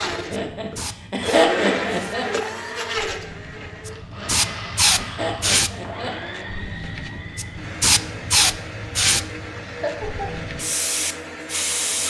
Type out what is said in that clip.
(no speech)